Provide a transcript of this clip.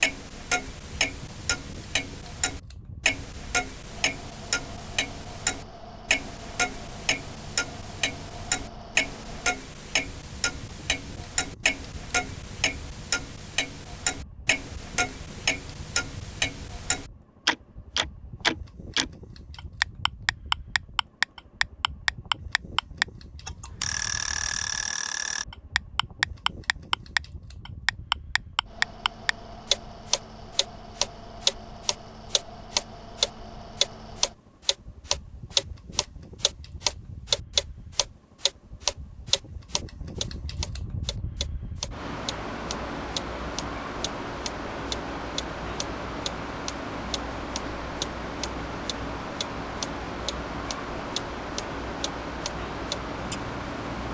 (no speech)